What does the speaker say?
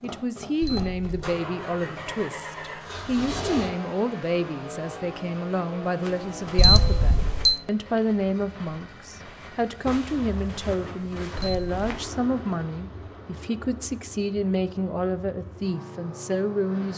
It was he who named the baby Oliver Twist. He used to name all the babies as they came along by the letters of the alphabet, and by the name of monks, had come to him and told him he would pay a large sum of money if he could succeed in making Oliver a thief and so ruin his